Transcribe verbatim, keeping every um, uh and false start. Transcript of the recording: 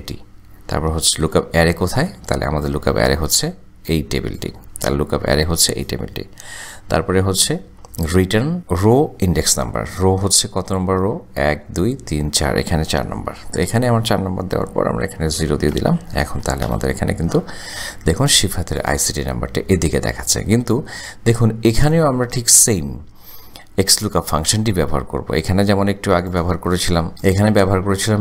এটি তারপর হচ্ছে লুকআপ অ্যারে কোথায় তাহলে আমাদের লুকআপ অ্যারে হচ্ছে এই টেবিলটি তাহলে লুকআপ অ্যারে হচ্ছে এই টেবিলটি তারপরে হচ্ছে return rho index number rho হচ্ছে কত নম্বর রো এক দুই তিন চার এখানে চার নম্বর তো এখানে আমার চার নম্বর দেওয়ার পর আমরা এখানে জিরো দিয়ে দিলাম এখন তাহলে আমাদের এখানে কিন্তু দেখুন শিফাতের আইসিটি নাম্বারটা এদিকে দেখাচ্ছে কিন্তু দেখুন এখানেও আমরা ঠিক সেম এক্স লুকআপ ফাংশনটি ব্যবহার করব এখানে যেমন একটু আগে ব্যবহার করেছিলাম এখানে ব্যবহার করেছিলাম